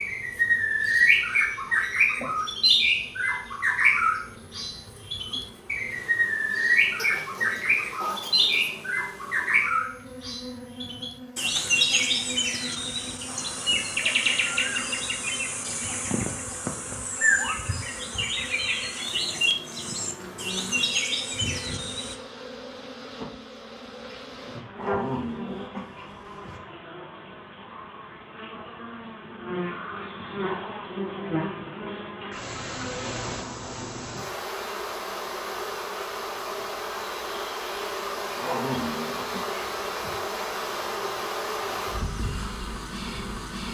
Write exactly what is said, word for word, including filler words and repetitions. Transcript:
(no speech)